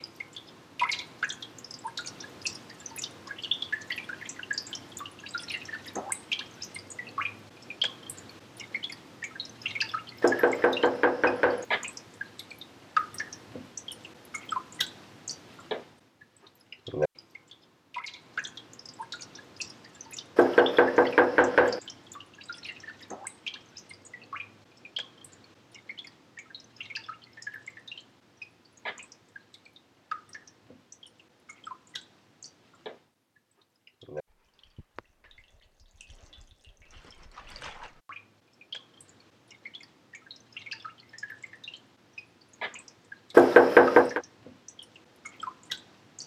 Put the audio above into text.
(no speech)